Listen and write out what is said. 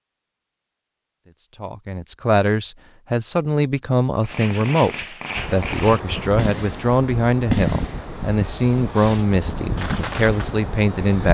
Its talk and its clatters had suddenly become a thing remote, that the orchestra had withdrawn behind a hill, and the scene grown misty, carelessly painted in